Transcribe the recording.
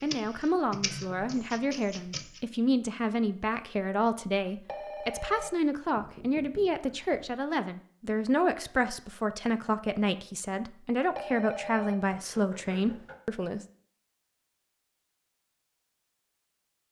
And now come along, Miss Laura, and have your hair done, if you mean to have any back hair at all today. It's past 9 o'clock, and you're to be at the church at 11. There's no express before 10 o'clock at night, he said, and I don't care about traveling by a slow train. Carefulness.